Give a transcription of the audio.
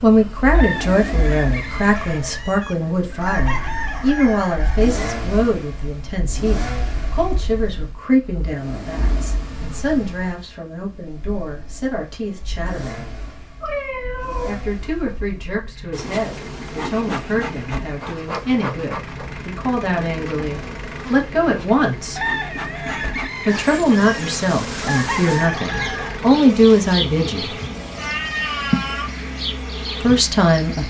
When we crowded joyfully around the crackling, sparkling wood fire, even while our faces glowed with the intense heat, cold shivers were creeping down our backs, and sudden drafts from an opening door set our teeth chattering. After 2 or 3 jerks to his head, which only hurt him without doing any good, he called out angrily, "Let go at once! But trouble not yourself, and fear nothing. Only do as I bid you." First time a